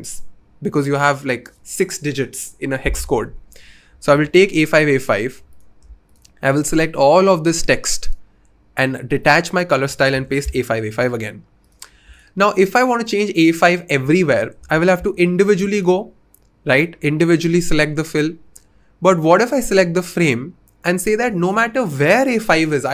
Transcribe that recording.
because you have like 6 digits in a hex code. So I will take A5. I will select all of this text and detach my color style and paste A5 again. Now, if I want to change A5 everywhere, I will have to individually go, right? Individually select the fill. But what if I select the frame and say that no matter where A5 is,